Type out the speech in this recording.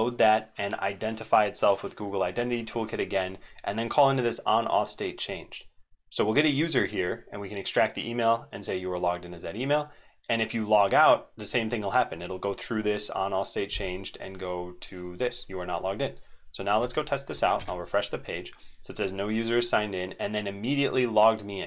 load that and identify itself with Google Identity Toolkit again, and then call into this on/off state changed. So we'll get a user here and we can extract the email and say you were logged in as that email. And if you log out, the same thing will happen. It'll go through this on/off state changed and go to this, you are not logged in. So now let's go test this out. I'll refresh the page. So it says no user is signed in and then immediately logged me in.